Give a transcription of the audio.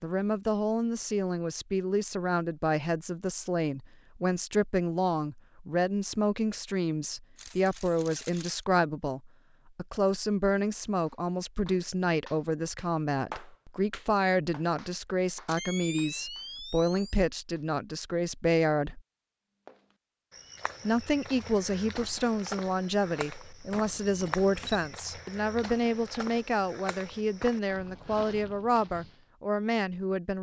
The rim of the hole in the ceiling was speedily surrounded by heads of the slain, whence dripping long, red and smoking streams. The uproar was indescribable. A close and burning smoke almost produced night over this combat. Greek fire did not disgrace Archimedes. Boiling pitch did not disgrace Bayard. Nothing equals a heap of stones in longevity, unless it is a board fence. He had never been able to make out whether he had been there in the quality of a robber, or a man who had been